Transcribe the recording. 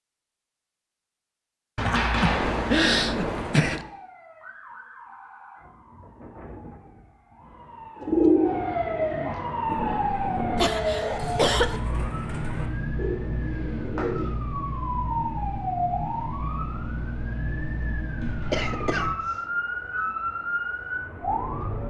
(no speech)